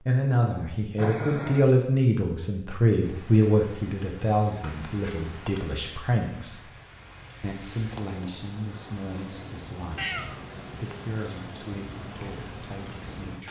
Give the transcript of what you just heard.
In another he had a good deal of needles and thread, wherewith he did 1,000 little devilish pranks. That scintillation the smallest dislike, the hero to let the talk take his natural